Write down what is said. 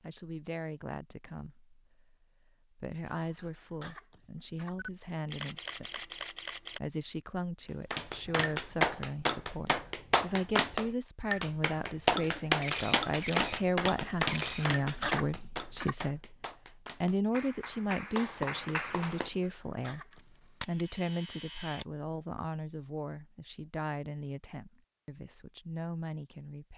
I shall be very glad to come." But her eyes were full, and she held his hand an instant, as if she clung to it, sure of succour and support. "If I get through this parting without disgracing myself, I don't care what happens to me afterward," she said. And in order that she might do so, she assumed a cheerful air, and determined to depart with all the honours of war if she died in the attempt, a service which no money can repay.